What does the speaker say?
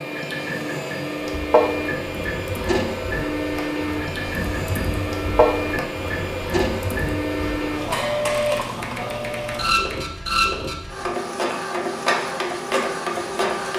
(no speech)